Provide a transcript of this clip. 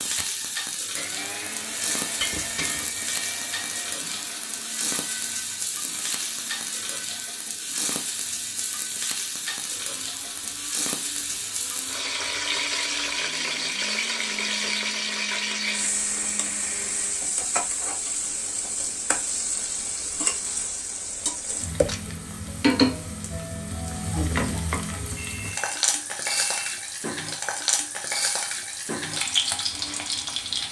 (no speech)